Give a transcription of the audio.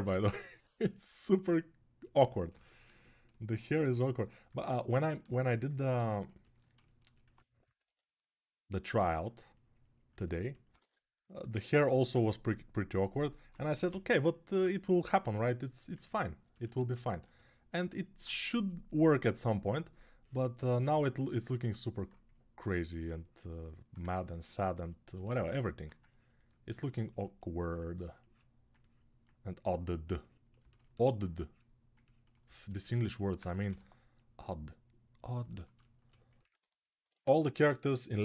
by the way. It's super awkward. The hair is awkward. But when I did the tryout today, the hair also was pretty awkward, and I said, okay, but it will happen, right? It's fine. It will be fine, and it should work at some point. But now it's looking super crazy and mad and sad and whatever, everything. It's looking awkward and odd. Odd. These English words, I mean, odd. All the characters in